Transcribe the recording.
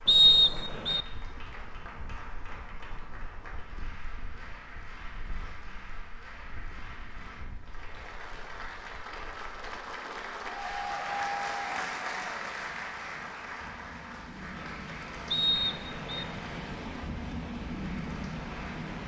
(no speech)